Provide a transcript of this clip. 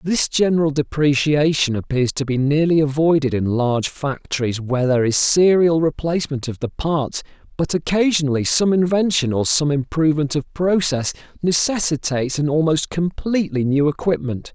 This general depreciation appears to be nearly avoided in large factories where there is serial replacement of the parts, but occasionally some invention or some improvement of process necessitates an almost completely new equipment.